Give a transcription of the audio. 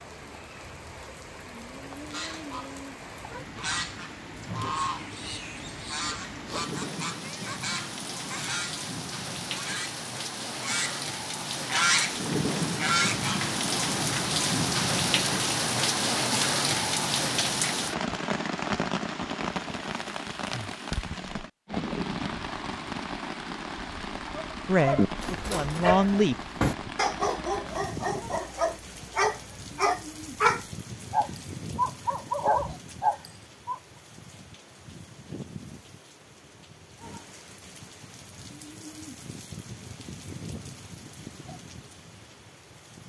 Red with one long leap.